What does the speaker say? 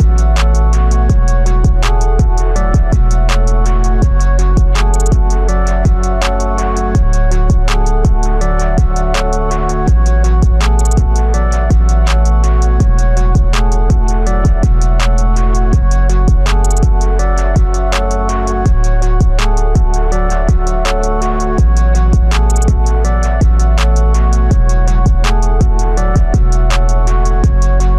(no speech)